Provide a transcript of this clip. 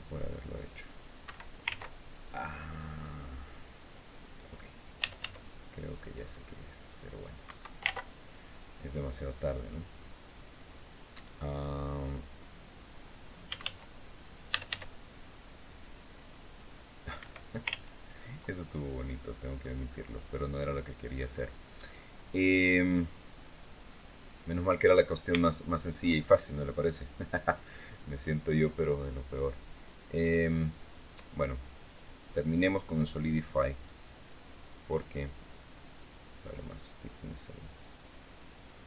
Puede haberlo hecho. Ok. Creo que ya sé qué es, pero bueno. Es demasiado tarde, ¿no? Eso estuvo bonito, tengo que admitirlo, pero no era lo que quería hacer. Menos mal que era la cuestión más sencilla y fácil, ¿no le parece? Me siento yo, pero de lo peor. Bueno, terminemos con el Solidify, porque sale más stickiness ahí.